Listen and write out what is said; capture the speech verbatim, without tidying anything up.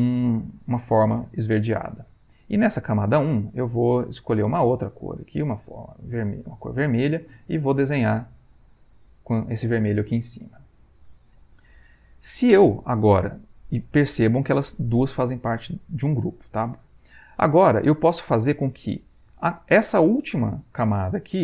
um, uma forma esverdeada. E nessa camada um, eu vou escolher uma outra cor aqui, uma, forma vermelha, uma cor vermelha, e vou desenhar com esse vermelho aqui em cima. Se eu agora, e percebam que elas duas fazem parte de um grupo, tá? Agora, eu posso fazer com que a, essa última camada aqui